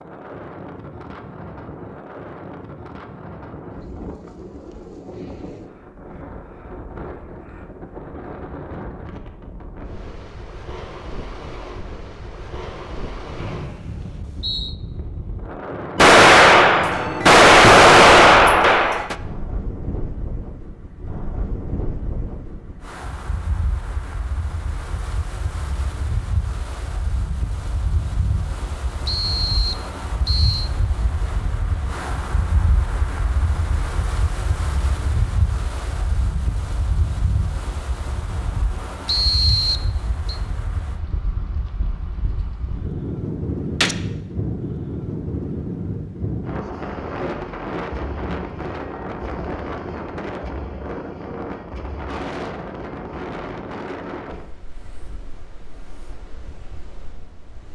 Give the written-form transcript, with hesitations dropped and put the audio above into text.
(no speech)